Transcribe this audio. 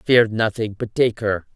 Fear nothing, but take her.